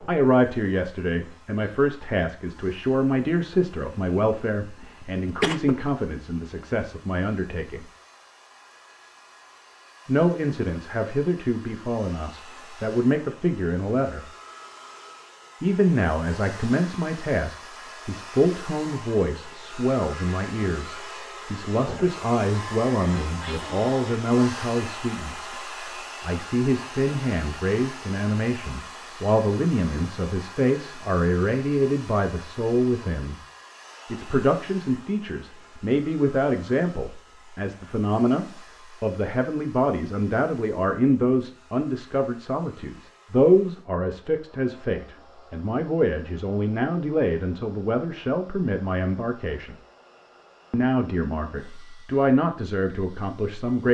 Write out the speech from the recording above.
I arrived here yesterday, and my first task is to assure my dear sister of my welfare and increasing confidence in the success of my undertaking. No incidents have hitherto befallen us that would make a figure in a letter. Even now, as I commence my task, his full-toned voice swells in my ears. His lustrous eyes dwell on me with all their melancholy sweetness. I see his thin hand raised in animation, while the lineaments of his face are irradiated by the soul within. Its productions and features may be without example, as the phenomena of the heavenly bodies undoubtedly are in those undiscovered solitudes. Those are as fixed as fate, and my voyage is only now delayed until the weather shall permit my embarkation. Now, dear Margaret, do I not deserve to accomplish some great